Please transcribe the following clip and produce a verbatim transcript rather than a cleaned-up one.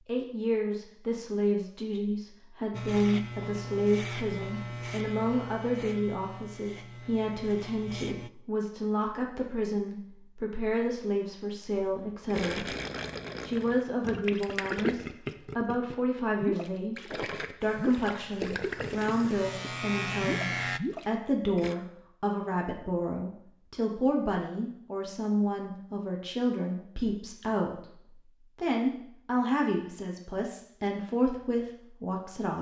Eight years this slave's duties had been at the slave prison, and among other daily offices he had to attend to was to lock up the prison, prepare the slaves for sale, et cetera. She was of agreeable manners, about forty-five years of age, dark complexion, round built, and intelligent. At the door of a rabbit burrow, till poor Bunny or some one of her children peeps out. Then I'll have you, says Puss, and forthwith walks it off.